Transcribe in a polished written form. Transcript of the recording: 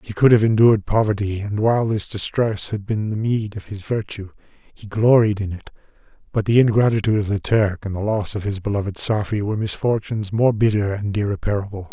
He could have endured poverty, and while this distress had been the meed of his virtue, he gloried in it. But the ingratitude of the Turk and the loss of his beloved Safie were misfortunes more bitter and irreparable.